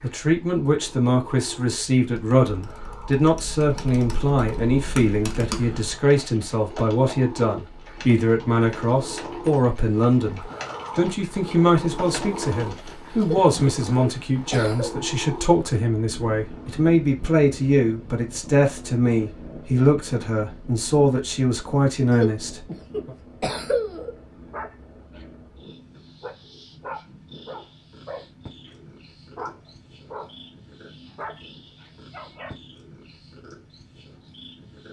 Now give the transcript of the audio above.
The treatment which the Marquis received at Rudden did not certainly imply any feeling that he had disgraced himself by what he had done, either at Manor Cross or up in London. Don't you think you might as well speak to him? Who was Mrs. Montacute Jones that she should talk to him in this way? It may be play to you, but it's death to me. He looked at her and saw that she was quite in earnest.